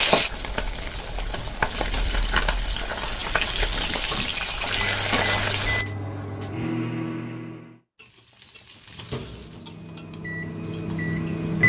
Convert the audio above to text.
(no speech)